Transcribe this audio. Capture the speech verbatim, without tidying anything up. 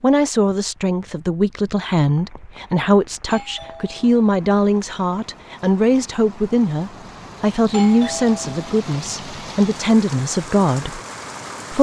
When I saw the strength of the weak little hand, and how its touch could heal my darling's heart and raised hope within her, I felt a new sense of the goodness and the tenderness of God.